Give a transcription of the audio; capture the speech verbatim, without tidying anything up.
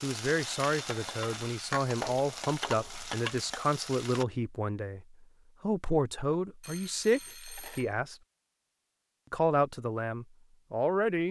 He was very sorry for the toad when he saw him all humped up in a disconsolate little heap one day. "Oh, poor Toad, are you sick?" he asked. He called out to the lamb, "All ready."